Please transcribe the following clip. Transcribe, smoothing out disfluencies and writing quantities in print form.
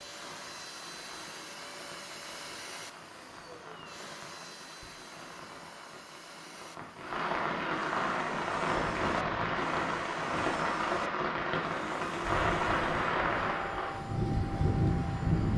(no speech)